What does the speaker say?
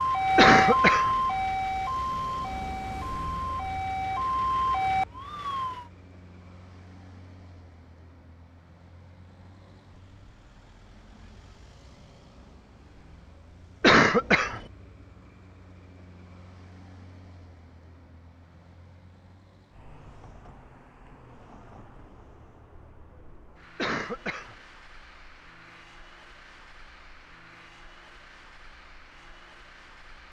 (no speech)